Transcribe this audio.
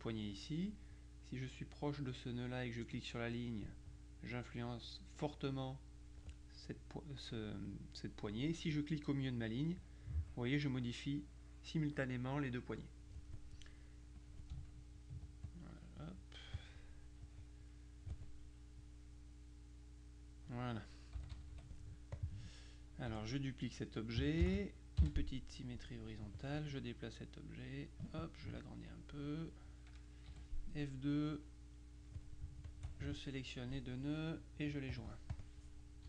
poignée ici. Si je suis proche de ce nœud-là et que je clique sur la ligne, j'influence fortement cette poignée. Si je clique au milieu de ma ligne, vous voyez, je modifie simultanément les deux poignées. Voilà. Alors je duplique cet objet, une petite symétrie horizontale, je déplace cet objet, hop, je l'agrandis un peu, F2, je sélectionne les deux nœuds et je les joins.